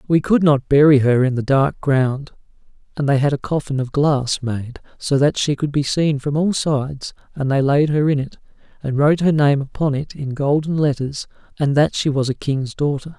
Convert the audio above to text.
We could not bury her in the dark ground, and they had a coffin of glass made, so that she could be seen from all sides, and they laid her in it, and wrote her name upon it in golden letters, and that she was a king's daughter.